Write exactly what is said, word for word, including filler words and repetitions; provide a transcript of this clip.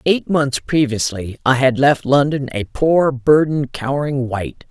Eight months previously, I had left London a poor, burdened, cowering wight.